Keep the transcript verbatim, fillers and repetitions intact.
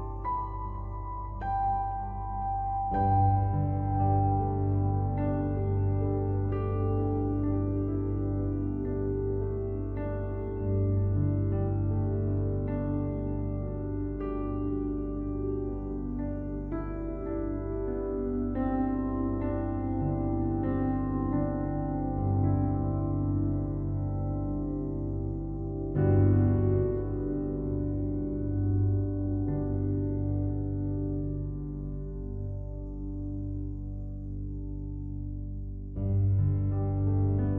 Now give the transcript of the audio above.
(no speech)